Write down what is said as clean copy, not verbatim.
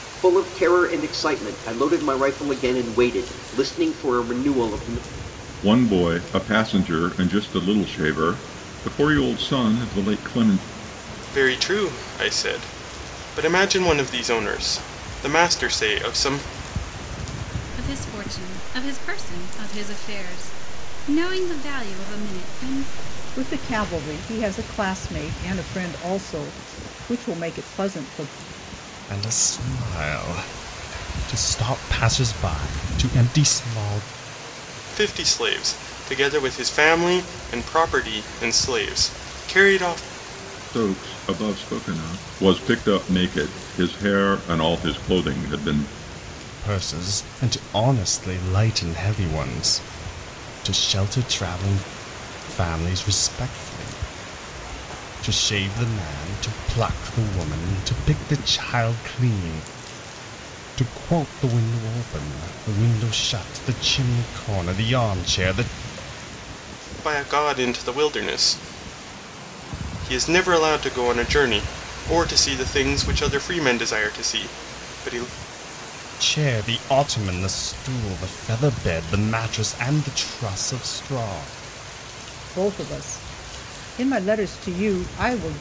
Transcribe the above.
Full of terror and excitement, I loaded my rifle again and waited, listening for a renewal of the... One boy, a passenger, and just a little shaver, the 4-year-old son of the late Clement. Very true, I said. But imagine one of these owners, the master, say, of some... of his fortune, of his person, of his affairs, knowing the value of a minute, and... With the cavalry, he has a classmate and a friend also, which will make it pleasant for... And a smile. To stop passers-by, to empty small... 50 slaves, together with his family and property and slaves, carried off. Stokes, above spoken of, was picked up naked. His hair and all his clothing had been... Purses, and honestly light and heavy ones, to shelter traveling families respectfully, to shave the man, to pluck the woman, to pick the child clean, to quote the window open, the window shut, the chimney corner, the armchair, the... By a god into the wilderness. He is never allowed to go on a journey, or to see the things which other freemen desire to see, but he... Chair, the ottoman, the stool, the feather bed, the mattress, and the truss of straw. Both of us. In my letters to you, I will